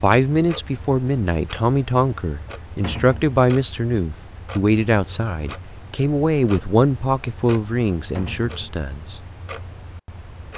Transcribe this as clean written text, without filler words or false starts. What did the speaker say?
5 minutes before midnight, Tommy Tonker, instructed by Mr. New, who waited outside, came away with 1 pocketful of rings and shirt studs.